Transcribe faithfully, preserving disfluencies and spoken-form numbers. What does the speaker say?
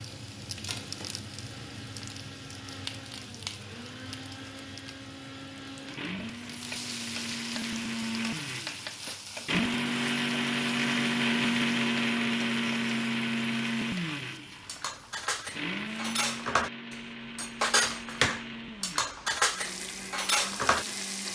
(no speech)